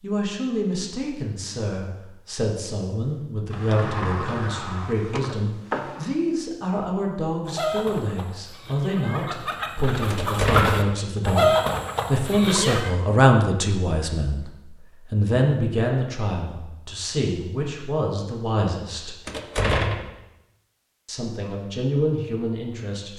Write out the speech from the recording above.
"You are surely mistaken, sir," said Solomon, with the gravity that comes from great wisdom. "These are our dog's forelegs, are they not?" pointing to the front legs of the dog. They formed a circle around the two wise men, and then began the trial to see which was the wisest. Something of genuine human interest